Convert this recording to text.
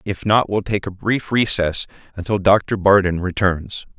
If not, we'll take a brief recess until Dr. Barden returns.